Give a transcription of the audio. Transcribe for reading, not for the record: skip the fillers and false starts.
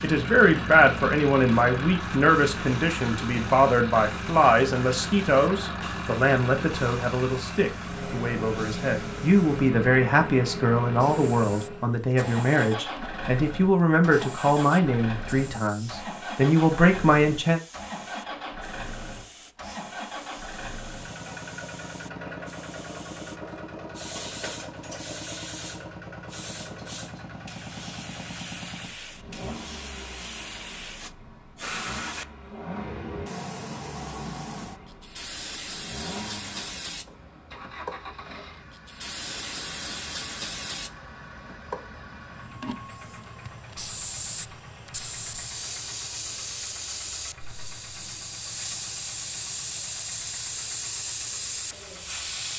It is very bad for anyone in my weak, nervous condition to be bothered by flies and mosquitoes." The lamb let the toad have a little stick to wave over his head. "You will be the very happiest girl in all the world on the day of your marriage, and if you will remember to call my name 3 times, then you will break my enchantment."